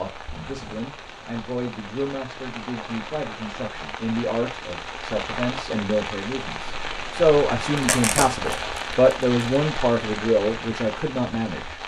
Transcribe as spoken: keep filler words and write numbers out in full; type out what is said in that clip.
discipline, I employed the drill master to give me private instruction in the art of self-defense and military movements. So I soon became passable, but there was one part of the drill which I could not manage.